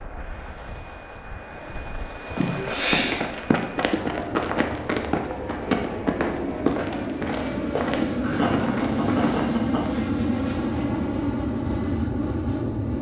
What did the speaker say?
(no speech)